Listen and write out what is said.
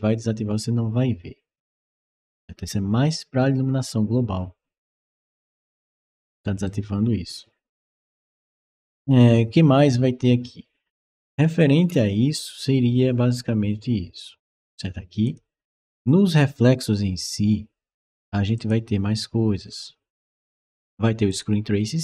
vai desativar, você não vai ver. Então, isso é mais para a iluminação global. Está desativando isso. O que mais vai ter aqui? Referente a isso, seria basicamente isso. Certo? Aqui, nos reflexos em si, a gente vai ter mais coisas. Vai ter o Screen Trace